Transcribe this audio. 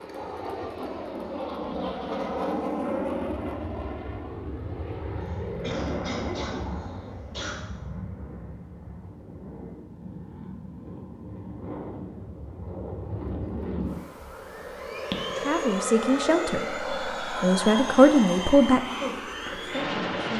Travelers seeking shelter. Those who had accordingly pulled back